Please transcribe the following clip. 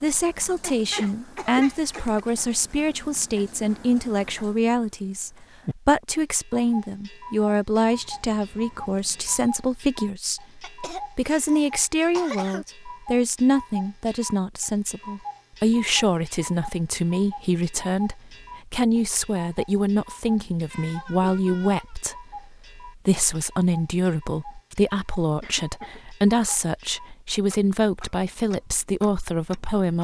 This exaltation and this progress are spiritual states and intellectual realities. But to explain them, you are obliged to have recourse to sensible figures, because in the exterior world, there is nothing that is not sensible. "Are you sure it is nothing to me?" he returned. "Can you swear that you were not thinking of me while you wept?" This was unendurable, the apple orchard, and as such, she was invoked by Phillips, the author of a poem